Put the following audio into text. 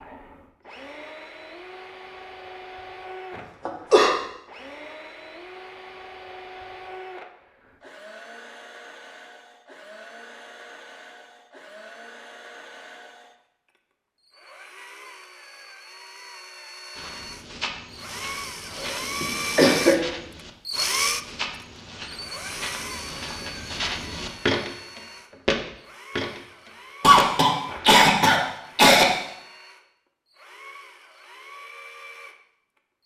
(no speech)